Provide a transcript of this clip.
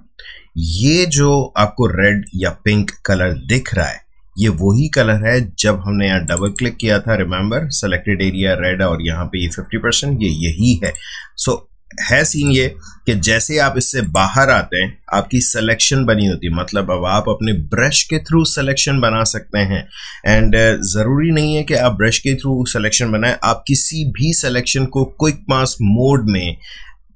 ये जो आपको रेड या पिंक कलर दिख रहा है, ये वही कलर है जब हमने यहाँ डबल क्लिक किया था, रिमेंबर, सेलेक्टेड एरिया रेड, और यहाँ पे ये 50%, ये यही है। सो है सीन ये कि जैसे आप इससे बाहर आते हैं आपकी सिलेक्शन बनी होती है, मतलब अब आप अपने ब्रश के थ्रू सिलेक्शन बना सकते हैं। एंड ज़रूरी नहीं है कि आप ब्रश के थ्रू सिलेक्शन बनाएं, आप किसी भी सिलेक्शन को क्विक मास्क मोड में